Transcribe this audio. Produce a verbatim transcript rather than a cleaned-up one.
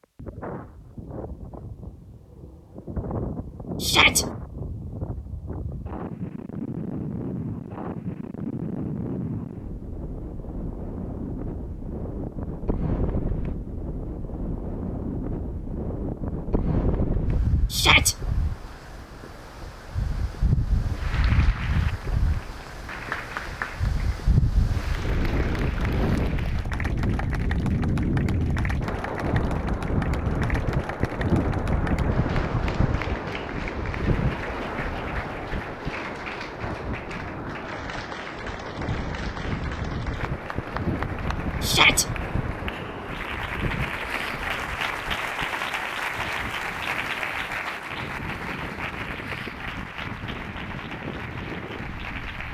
Shit! Shit! Shit!